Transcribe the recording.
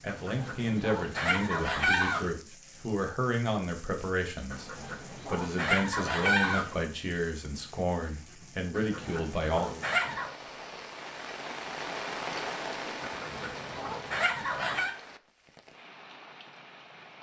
At length he endeavoured to mingle with the busy group, who were hurrying on their preparations, but his advances were only met by jeers and scorn, and ridiculed by all.